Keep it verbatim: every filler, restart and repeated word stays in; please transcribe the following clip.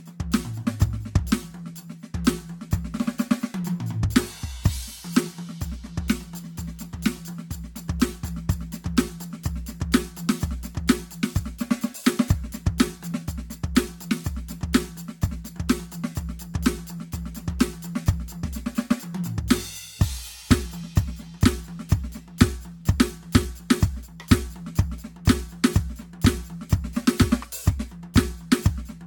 (no speech)